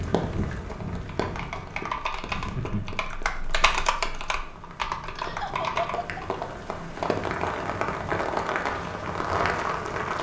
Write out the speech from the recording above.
(no speech)